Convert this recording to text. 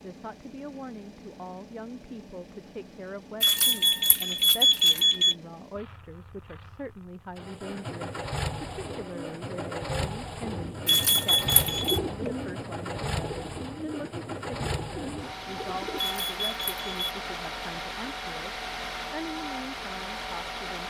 This ought to be a warning to all young people to take care of wet feet, and especially eating raw oysters, which are certainly highly dangerous, particularly where there is any tendency to catch in the first line of the letter. Then look at the signature, resolve to direct as soon as we should have time to answer it, and in the meantime talk to them